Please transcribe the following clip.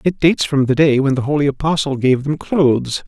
It dates from the day when the holy apostle gave them clothes.